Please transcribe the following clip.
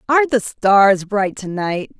Aren't the stars bright tonight?